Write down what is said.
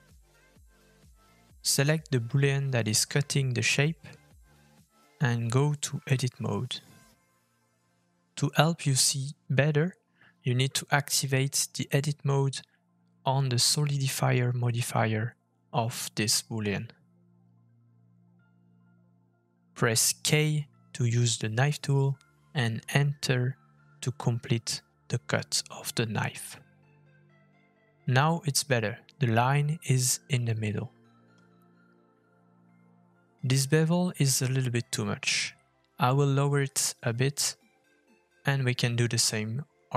Select the boolean that is cutting the shape and go to Edit Mode. To help you see better, you need to activate the Edit Mode on the solidifier modifier of this boolean. Press K to use the knife tool and Enter to complete the cut of the knife. Now it's better, the line is in the middle. This bevel is a little bit too much. I will lower it a bit and we can do the same